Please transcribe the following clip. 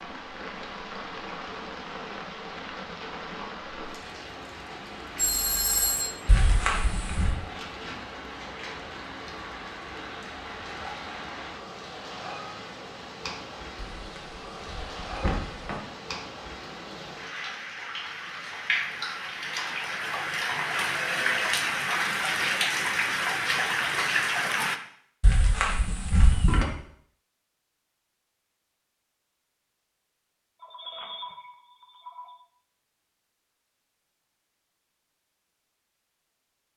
(no speech)